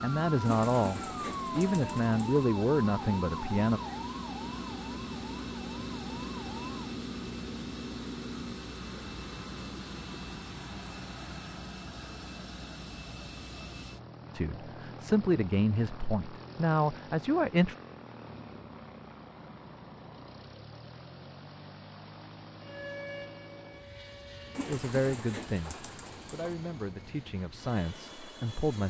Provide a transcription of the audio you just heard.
And that is not all. Even if man really were nothing but a piano simply to gain his point. Now, as you are is a very good thing, but I remember the teaching of science and pulled myself